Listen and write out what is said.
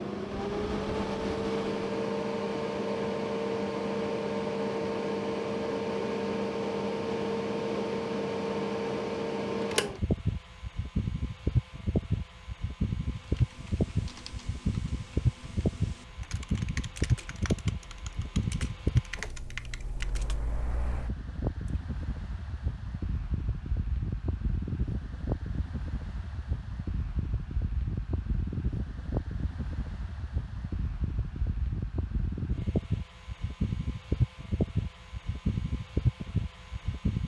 (no speech)